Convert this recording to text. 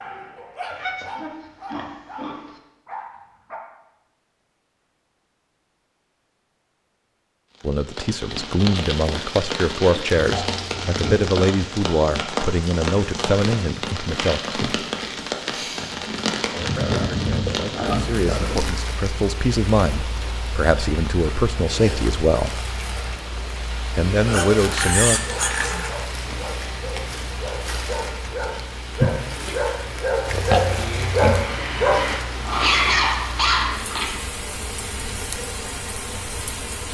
One of the tea service gleamed among a cluster of dwarf chairs, like a bit of a lady's boudoir, putting in a note of feminine and intimate delicacy. Of serious importance to Crystal's peace of mind, perhaps even to her personal safety as well. And then the widowed Senora...